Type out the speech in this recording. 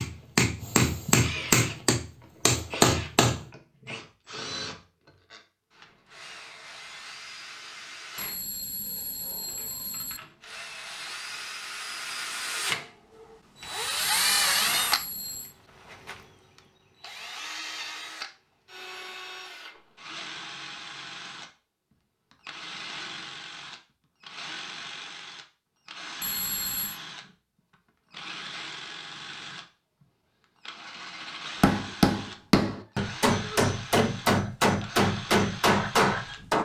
(no speech)